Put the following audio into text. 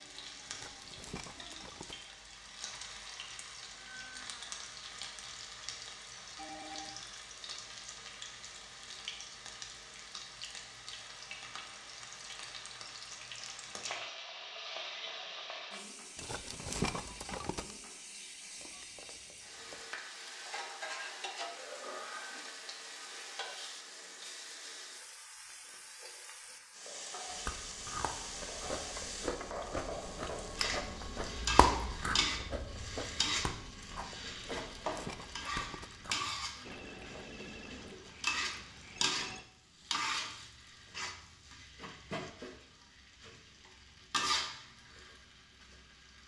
(no speech)